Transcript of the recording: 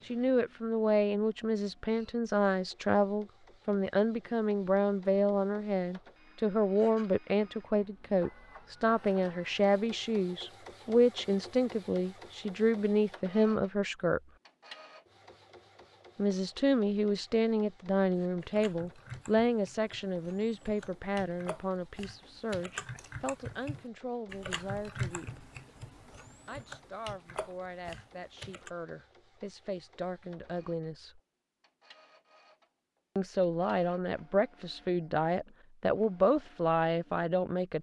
She knew it from the way in which Mrs. Panton's eyes traveled from the unbecoming brown veil on her head to her warm but antiquated coat, stopping at her shabby shoes, which, instinctively, she drew beneath the hem of her skirt. Mrs. Toomey, who was standing at the dining-room table, laying a section of a newspaper pattern upon a piece of serge, felt an uncontrollable desire to weep. "I'd starve before I'd ask that sheep-herder." His face darkened to ugliness. "So light on that breakfast food diet that we'll both fly if I don't make a